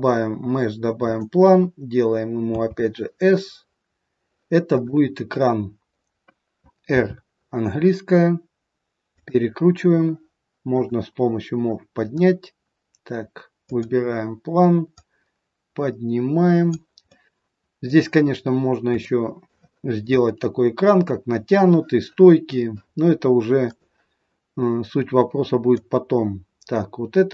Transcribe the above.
Mesh добавим план, делаем ему опять же S. Это будет экран R английская. Перекручиваем. Можно с помощью Move поднять. Так, выбираем план. Поднимаем. Здесь, конечно, можно еще сделать такой экран, как натянутый, стойкий. Но это уже суть вопроса будет потом. Так, вот это